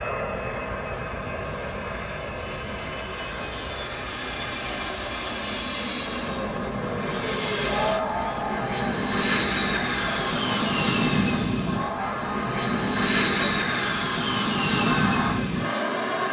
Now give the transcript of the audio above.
(no speech)